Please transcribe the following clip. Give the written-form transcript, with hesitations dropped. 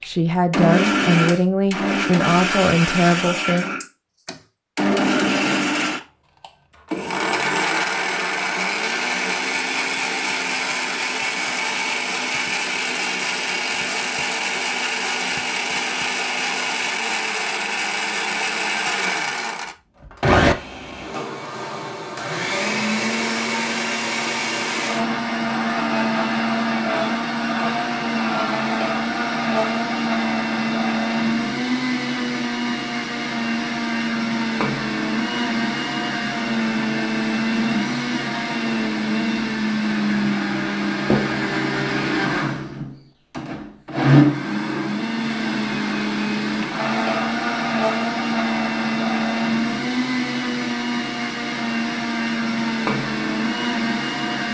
she had done unwittingly an awful and terrible thing.